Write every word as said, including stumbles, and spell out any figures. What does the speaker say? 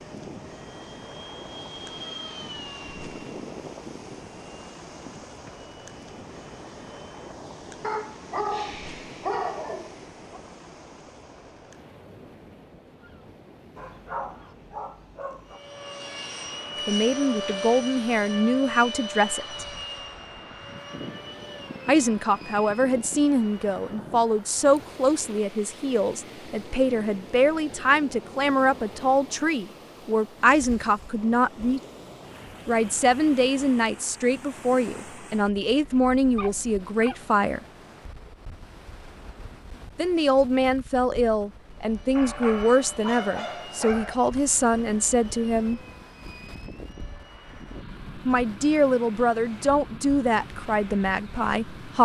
The maiden with the golden hair knew how to dress it. Eisenkopf, however, had seen him go and followed so closely at his heels that Peter had barely time to clamber up a tall tree, where Eisenkopf could not reach. Ride seven days and nights straight before you, and on the eighth morning you will see a great fire. Then the old man fell ill, and things grew worse than ever, so he called his son and said to him, "My dear little brother, don't do that," cried the magpie.